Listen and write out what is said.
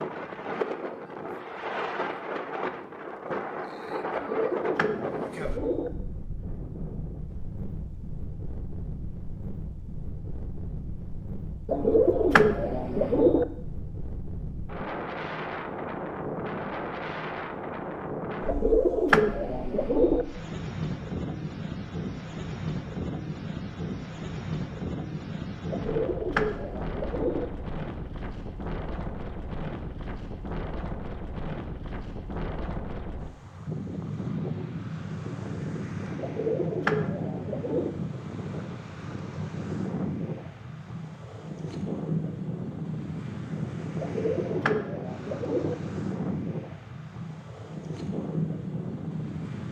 (no speech)